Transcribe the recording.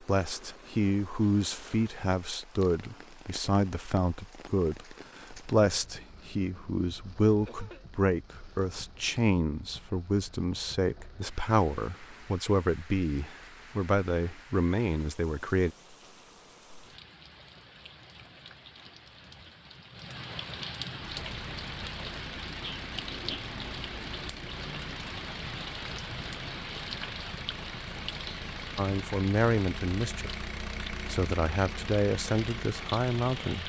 Blessed he whose feet have stood beside the fount of good. Blessed he whose will could break earth's chains for wisdom's sake. This power, whatsoever it be, whereby they remain as they were created. For merriment and mischief, so that I have today ascended this high mountain